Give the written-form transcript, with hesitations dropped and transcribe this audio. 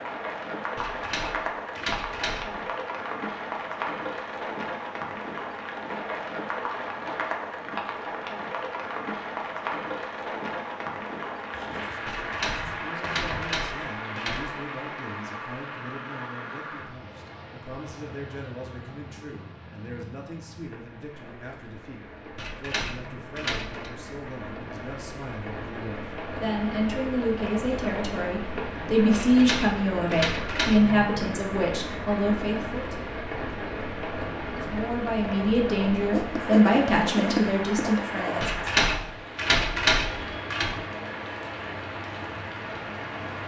Seems like we have news here. News made by Blues, a client committed beyond all hope and post. The promises of their generals are becoming true, and there is nothing sweeter than victory after defeat. Fortune, after fretting for so long, is now smiling over the north. Then, entering the Lucchese territory, they besieged Camaiore, the inhabitants of which, although faithful to more by immediate danger than by attachment to their distant friends.